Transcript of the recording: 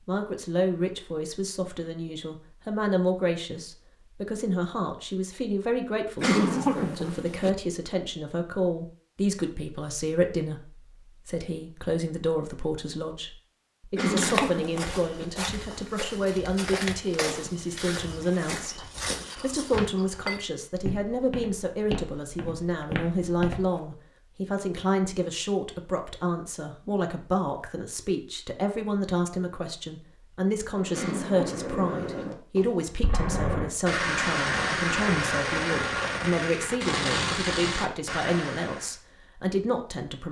Margaret's low, rich voice was softer than usual, her manner more gracious, because in her heart she was feeling very grateful to Mrs. Thornton for the courteous attention of her call. "These good people I see are at dinner," said he, closing the door of the porter's lodge. It was a softening employment, and she had to brush away the unbidden tears as Mrs. Thornton was announced. Mr. Thornton was conscious that he had never been so irritable as he was now in all his life long. He felt inclined to give a short, abrupt answer, more like a bark than a speech, to everyone that asked him a question, and this consciousness hurt his pride. He had always piqued himself on his self-control, and control himself he would, had never exceeded it if it had been practised by anyone else, and did not tend to promote